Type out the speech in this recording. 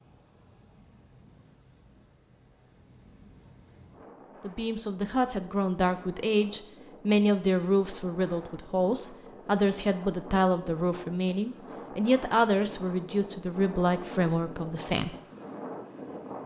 The beams of the huts had grown dark with age, many of their roofs were riddled with holes, others had but the tile of the roof remaining, and yet others were reduced to the rib-like framework of the same.